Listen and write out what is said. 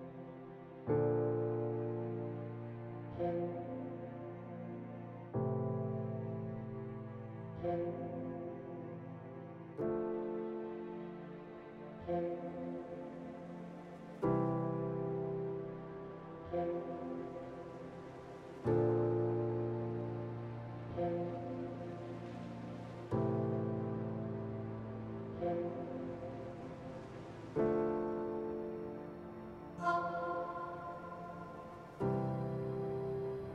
(no speech)